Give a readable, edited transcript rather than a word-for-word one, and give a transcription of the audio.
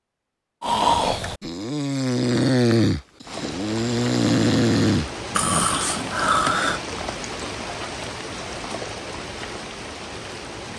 (no speech)